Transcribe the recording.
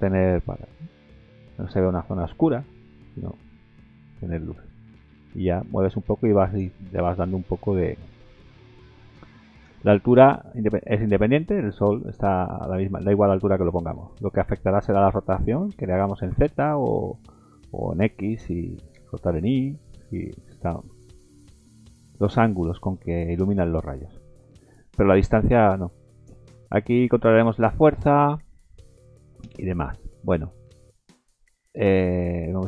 tener para no se ve una zona oscura, sino tener luz. Y ya mueves un poco y le vas dando un poco de... La altura es independiente, el sol está a la misma, da igual la altura que lo pongamos. Lo que afectará será la rotación, que le hagamos en Z o en X y rotar en Y. Y están los ángulos con que iluminan los rayos. Pero la distancia no. Aquí controlaremos la fuerza y demás. Bueno, vamos